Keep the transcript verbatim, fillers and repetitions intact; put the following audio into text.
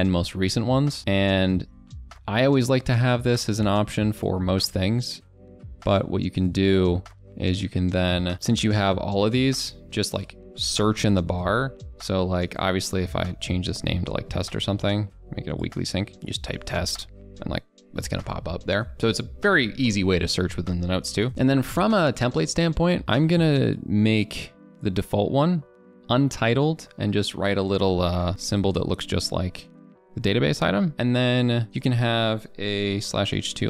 and most recent ones. And I always like to have this as an option for most things. But what you can do is you can then, since you have all of these, just like search in the bar. So like, obviously if I change this name to like test or something, make it a weekly sync, you just type test and like it's gonna pop up there. So it's a very easy way to search within the notes too. And then from a template standpoint, I'm gonna make the default one untitled and just write a little uh, symbol that looks just like the database item. And then you can have a slash H two